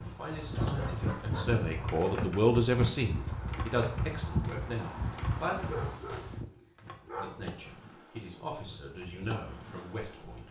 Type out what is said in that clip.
the finest scientific and survey corps that the world has ever seen. He does excellent work now, but it's nature. It is officered, as you know, from West Point.